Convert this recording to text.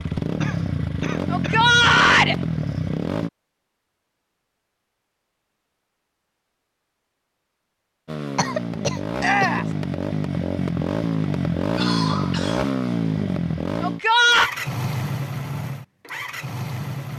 Oh God! Oh God!